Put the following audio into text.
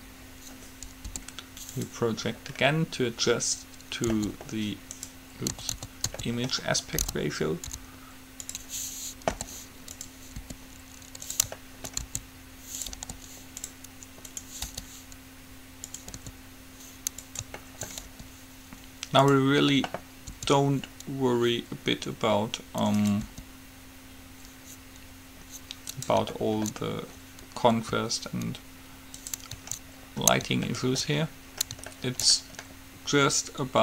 We project again to adjust to the image aspect ratio. Now we really don't worry a bit about all the contrast and lighting issues here. It's just about